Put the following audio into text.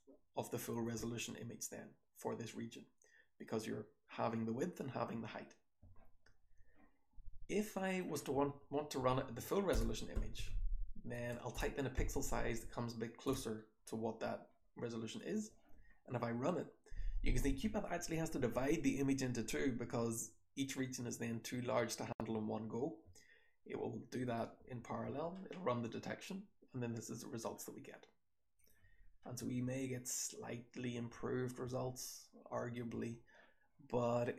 of the full resolution image then for this region, because you're having the width and having the height. If I was to want to run it at the full resolution image, then I'll type in a pixel size that comes a bit closer to what that resolution is. And if I run it, you can see QuPath actually has to divide the image into two, because each region is then too large to handle in one go. It will do that in parallel. It'll run the detection, and then this is the results that we get. And so we may get slightly improved results, arguably, but